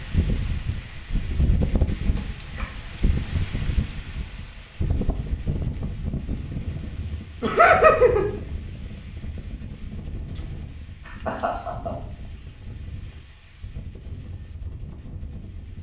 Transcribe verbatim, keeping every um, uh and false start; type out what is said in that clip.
(no speech)